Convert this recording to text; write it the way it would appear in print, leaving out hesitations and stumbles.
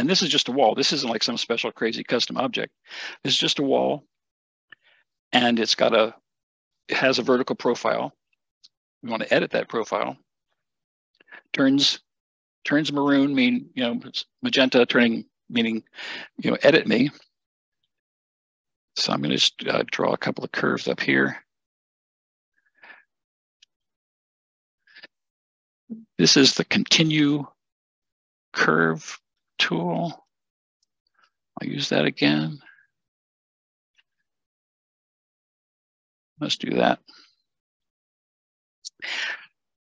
And this is just a wall. This isn't like some special crazy custom object. This is just a wall. And it has a vertical profile. We want to edit that profile. Turns maroon mean, it's magenta, turning meaning, edit me. So I'm going to just draw a couple of curves up here. This is the continue curve tool. I'll use that again. Let's do that.